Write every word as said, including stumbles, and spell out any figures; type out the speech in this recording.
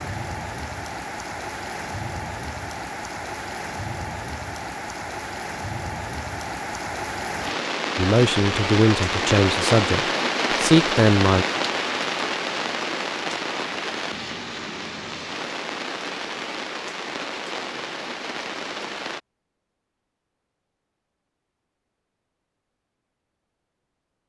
He motioned to De Winter to change the subject. Seek then my...